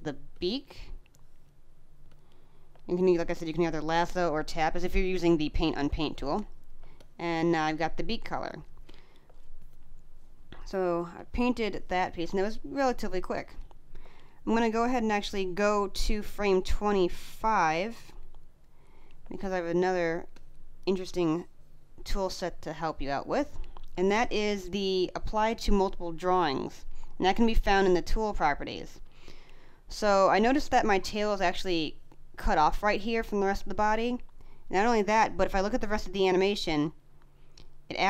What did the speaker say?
the beak. You can, like I said, you can either lasso or tap as if you're using the paint on paint tool. And now I've got the beak color. So I painted that piece, and it was relatively quick. I'm going to go ahead and actually go to frame 25 because I have another interesting tool set to help you out with, and that is the apply to multiple drawings, and that can be found in the tool properties. So I noticed that my tail is actually cut off right here from the rest of the body. Not only that, but if I look at the rest of the animation, it